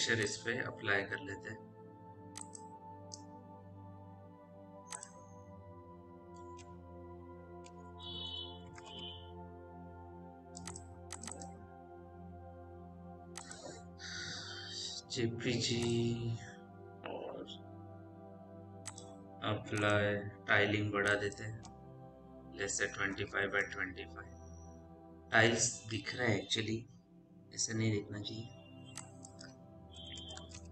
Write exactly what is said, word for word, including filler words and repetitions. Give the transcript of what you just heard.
इस पे अप्लाई कर लेते हैं। जेपीजी और अप्लाई टाइलिंग बढ़ा देते हैं, जैसे twenty five by twenty five. Tiles दिख रहा है एक्चुअली, ऐसे नहीं दिखना चाहिए।